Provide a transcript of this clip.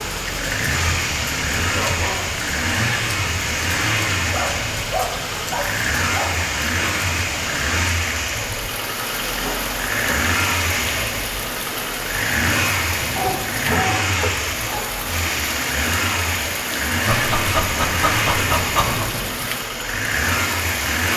(no speech)